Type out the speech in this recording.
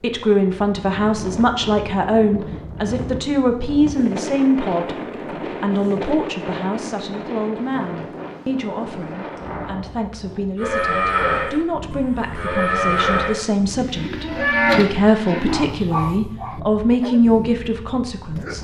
It grew in front of a house as much like her own as if the two were peas in the same pod, and on the porch of the house sat a little old man. Made your offering, and thanks have been elicited, do not bring back the conversation to the same subject. Be careful, particularly, of making your gift of consequence